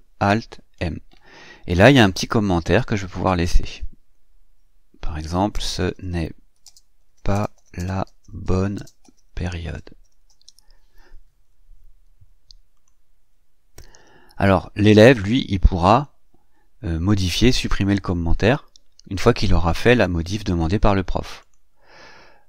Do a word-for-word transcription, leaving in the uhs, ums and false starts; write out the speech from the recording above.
alt M. Et là, il y a un petit commentaire que je vais pouvoir laisser. Par exemple, ce n'est pas la bonne période. Alors, l'élève, lui, il pourra euh, modifier, supprimer le commentaire une fois qu'il aura fait la modif demandée par le prof.